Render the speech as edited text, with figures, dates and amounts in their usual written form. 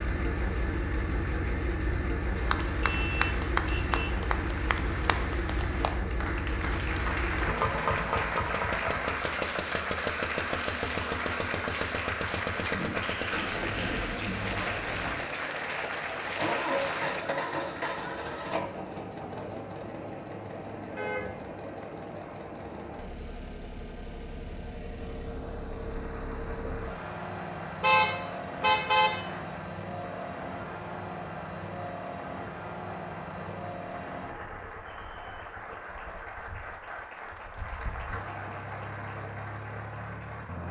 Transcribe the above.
(no speech)